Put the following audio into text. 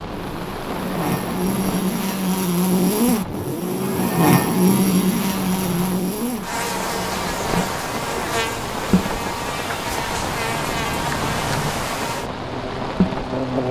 (no speech)